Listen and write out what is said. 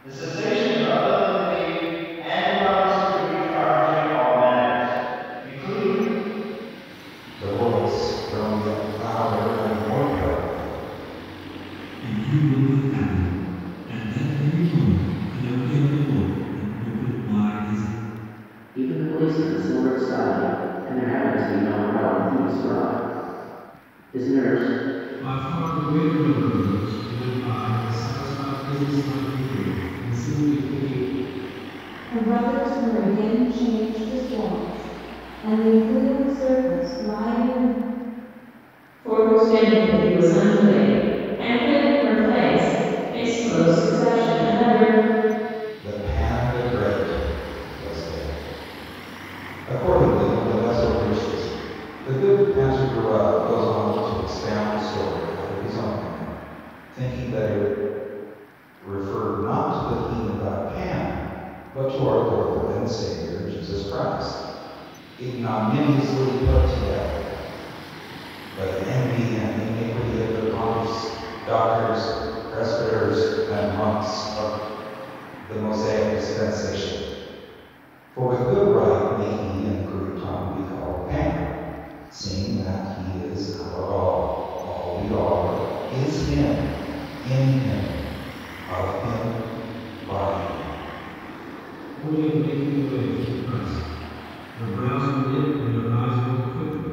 The cessation of illicit and promiscuous sexual trafficking in all manners, including the voice grows louder and more powerful. And you will be happy, and that very moment, and obey the Lord, and open wide his hand. Even the policeman is silver and styling, and there happen to be no umbrella and thieves abroad. His nurse, by far the greater number of those who live by a satisfied business-like behavior and simply thinking, the brothers were again changed to swans, and they flew in circles, gliding. For whose antipathy was unfitting, and fitting her place, exposed exception, another. The Pan the Great was there. Accordingly, when the vessel reaches, the good Pastor Giroux goes on to expound the story out of his own manner, thinking that it referred not to the heathen god Pan, but to our Lord and Savior, Jesus Christ, ignominiously put to death. But the envy and iniquity of the pontiffs, doctors, presbyters, and monks of the Mosaic dispensation. For with good right may he in good tongue be called Pan, seeing that he is our all we are, is him, in him, of him, by him. Only in making the way to Christ, your brows will knit and your eyes will quicken,